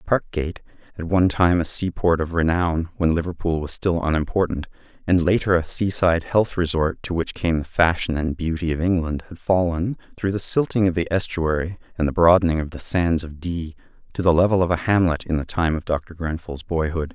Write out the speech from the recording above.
Parkgate, at one time a seaport of renown when Liverpool was still unimportant, and later a seaside health resort to which came the fashion and beauty of England, had fallen, through the silting of the estuary and the broadening of the sands of Dee, to the level of a hamlet in the time of Dr. Grenfell's boyhood.